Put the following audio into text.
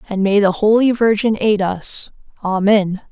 and may the Holy Virgin aid us. Amen.